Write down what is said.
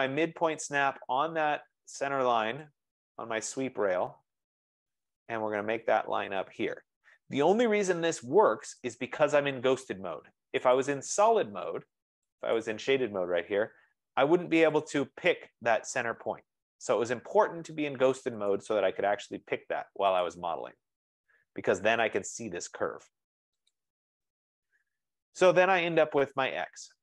my midpoint snap on that center line on my sweep rail, and we're going to make that line up here. The only reason this works is because I'm in ghosted mode. If I was in solid mode, if I was in shaded mode right here, I wouldn't be able to pick that center point. So it was important to be in ghosted mode so that I could actually pick that while I was modeling, because then I could see this curve. So then I end up with my X.